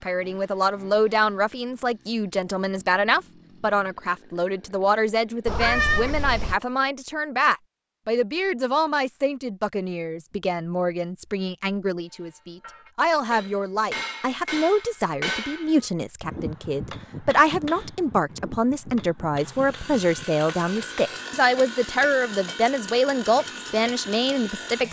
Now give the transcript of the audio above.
Pirating with a lot of low-down ruffians like you, gentlemen, is bad enough, but on a craft loaded to the water's edge with advanced women, I've half a mind to turn back." "By the beards of all my sainted buccaneers," began Morgan, springing angrily to his feet, "I'll have your life." "I have no desire to be mutinous, Captain Kidd, but I have not embarked upon this enterprise for a pleasure sail down the Styx. I was the terror of the Venezuelan Gulf, Spanish Main, and the Pacific